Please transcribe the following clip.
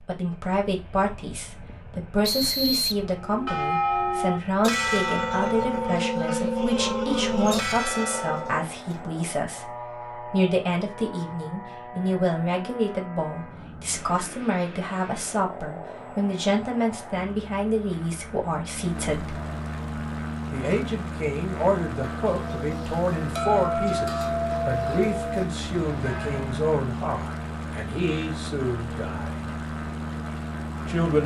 but in private parties, the persons who received the company sent round cake and other refreshments, of which each one helps himself as he pleases. Near the end of the evening, in a well-regulated ball, it is customary to have a supper when the gentlemen stand behind the ladies who are seated. The aged king ordered the cook to be torn in 4 pieces, but grief consumed the king's own heart, and he soon died. Children